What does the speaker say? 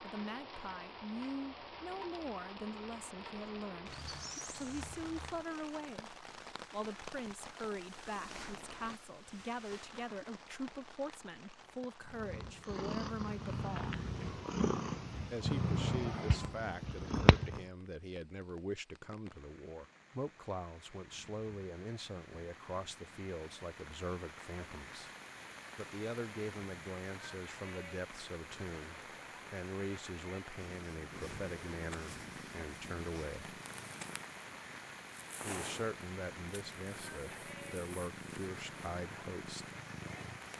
but the magpie knew no more than the lesson he had learned, so he soon fluttered away, while the prince hurried back to his castle to gather together a troop of horsemen full of courage for whatever might befall. As he perceived this fact, it occurred to him that he had never wished to come to the war. Smoke clouds went slowly and insolently across the fields like observant phantoms. But the other gave him a glance as from the depths of a tomb, and raised his limp hand in a prophetic manner and turned away. He was certain that in this vista there lurked fierce-eyed hosts,